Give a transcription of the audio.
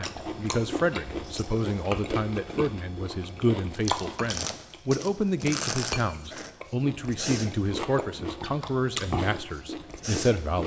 because Frederick, supposing all the time that Ferdinand was his good and faithful friend, would open the gates of his towns, only to receive into his fortresses conquerors and masters instead of allies.